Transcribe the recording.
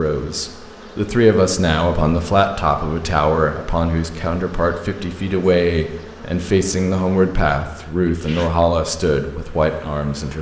rose. The three of us now upon the flat top of a tower, upon whose counterpart 50 feet away, and facing the homeward path, Ruth and Norhala stood with white arms intertwined.